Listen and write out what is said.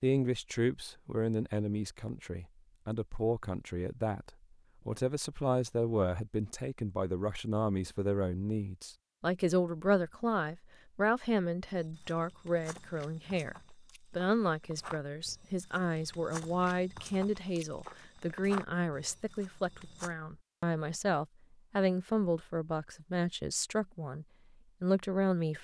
The English troops were in an enemy's country, and a poor country at that. Whatever supplies there were had been taken by the Russian armies for their own needs. Like his older brother Clive, Ralph Hammond had dark red curling hair. But unlike his brothers, his eyes were a wide, candid hazel, the green iris thickly flecked with brown. I myself, having fumbled for a box of matches, struck one, and looked around me